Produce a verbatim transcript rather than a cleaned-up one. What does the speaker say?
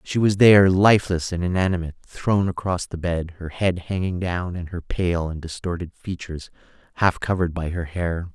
She was there, lifeless and inanimate, thrown across the bed, her head hanging down and her pale and distorted features half covered by her hair.